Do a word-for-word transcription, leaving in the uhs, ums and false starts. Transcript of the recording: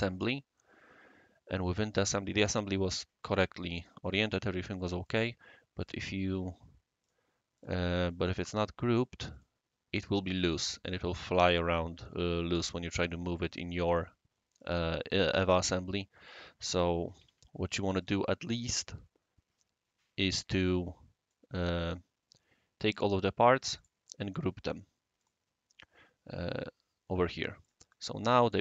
assembly. And within the assembly, the assembly was correctly oriented, everything was okay. But if you, uh, but if it's not grouped, it will be loose and it will fly around uh, loose when you try to move it in your uh, Eva assembly. So what you want to do at least is to uh, take all of the parts and group them uh, over here. So now they